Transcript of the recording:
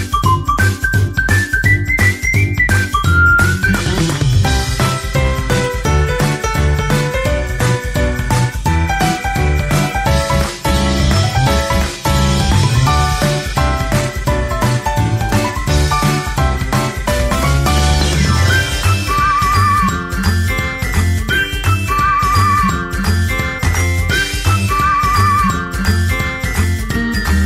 (no speech)